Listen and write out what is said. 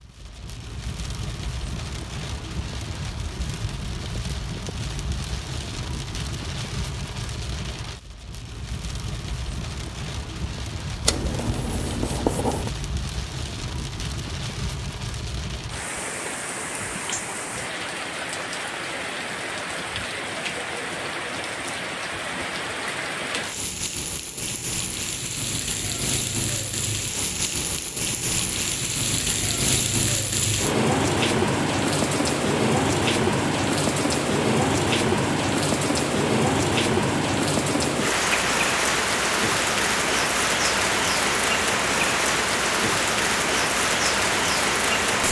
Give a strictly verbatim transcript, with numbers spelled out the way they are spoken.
(no speech)